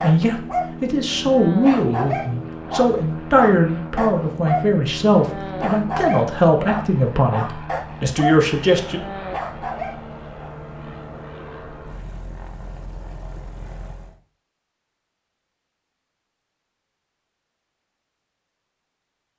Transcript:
Yeah, it is so weary of me, so entirely part of my very self, that I cannot help acting upon it. As to your suggestion,